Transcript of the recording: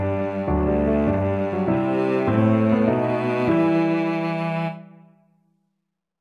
(no speech)